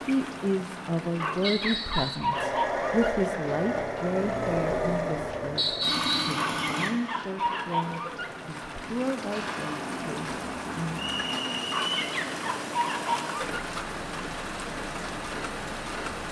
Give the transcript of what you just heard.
He is of a worthy presence, with his light gray hair and whiskers, his fine shirt frill, his pure white waistcoat,